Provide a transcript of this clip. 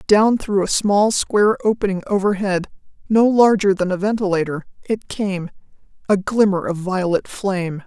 Down through a small square opening overhead, no larger than a ventilator, it came, a glimmer of violet flame.